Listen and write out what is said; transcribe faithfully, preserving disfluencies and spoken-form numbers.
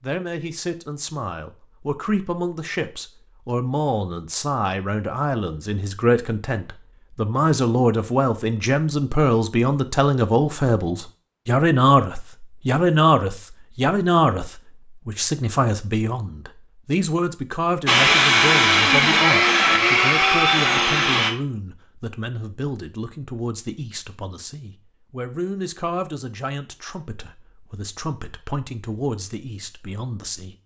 There may he sit and smile, or creep among the ships, or mourn and sigh round islands in his great content, the miser lord of wealth in gems and pearls beyond the telling of all fables. Yarinareth, Yarinareth, Yarinareth, which signifieth beyond. These words be carved in letters of gold upon the arch, the great portal of the temple of Rune, that men have builded looking towards the east upon the sea, where Rune is carved as a giant trumpeter, with his trumpet pointing towards the east beyond the sea.